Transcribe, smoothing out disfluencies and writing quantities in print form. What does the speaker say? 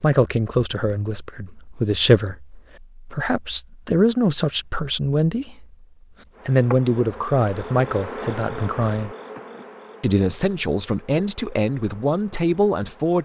Michael came close to her and whispered, with a shiver, "Perhaps there is no such person, Wendy." And then Wendy would have cried if Michael had not been crying. Did in essentials from end to end with 1 table and 4